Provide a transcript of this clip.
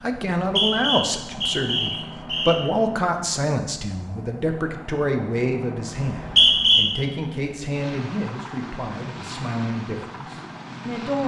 I cannot allow such absurdity. But Walcott silenced him with a deprecatory wave of his hand, and taking Kate's hand in his, replied with smiling indifference,